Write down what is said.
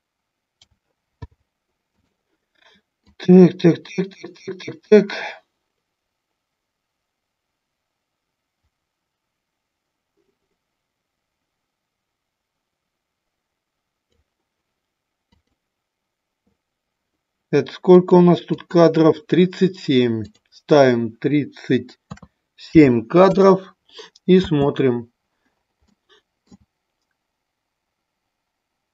Так. Это сколько у нас тут кадров? 37. Ставим 37 кадров и смотрим.